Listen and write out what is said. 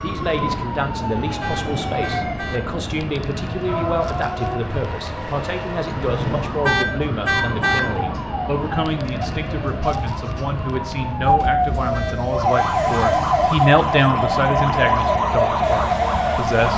These ladies can dance in the least possible space, their costume being particularly well adapted for the purpose, partaking as it does much more of the bloomer than the crinoline. Overcoming the instinctive repugnance of one who had seen no act of violence in all his life before, he knelt down beside his antagonist with a dog's bark. Possessed,